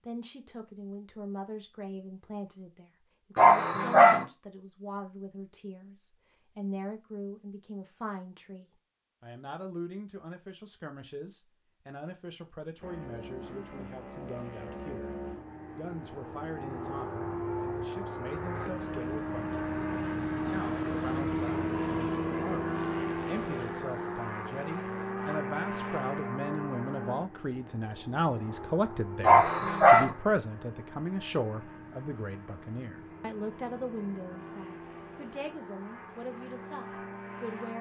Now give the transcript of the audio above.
Then she took it and went to her mother's grave and planted it there. It cried so much that it was watered with her tears, and there it grew and became a fine tree. I am not alluding to unofficial skirmishes and unofficial predatory measures which we have condoned out here. Guns were fired in its honor, and the ships made themselves gay with bunting. The town, around the harbor, emptied itself upon the jetty, and a vast crowd of men and women of all creeds and nationalities collected there to be present at the coming ashore of the great buccaneer. I looked out of the window and cried, "Good day, good woman. What have you to sell? Good ware